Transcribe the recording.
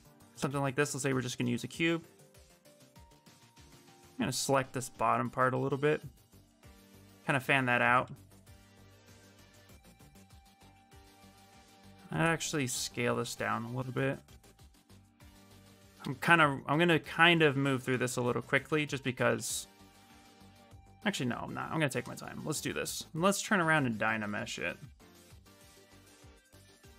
something like this. Let's say we're just going to use a cube. I'm going to select this bottom part a little bit. Kind of fan that out. I'd actually scale this down a little bit. I'm gonna kind of move through this a little quickly just because. Actually, no, I'm not. I'm gonna take my time. Let's do this. Let's turn around and Dynamesh it.